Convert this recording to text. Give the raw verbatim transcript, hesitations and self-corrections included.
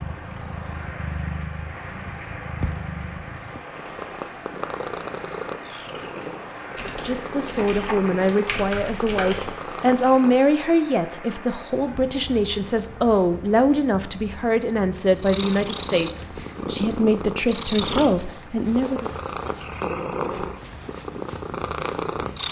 Just the sort of woman I require as a wife, and I'll marry her yet if the whole British nation says "oh" loud enough to be heard and answered by the United States. She had made the tryst herself, and never...